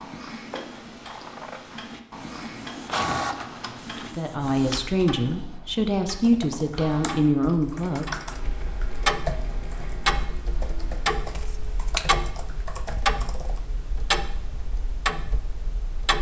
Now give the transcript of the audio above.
that I, a stranger, should ask you to sit down in your own club.